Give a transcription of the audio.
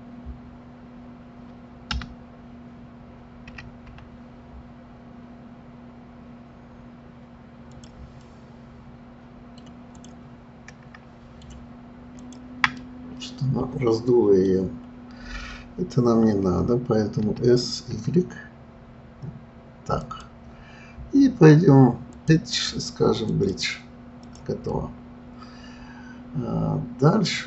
Она раздула ее. Это нам не надо, поэтому SY. Так. И пойдем Edge, скажем Bridge. Готово. Дальше.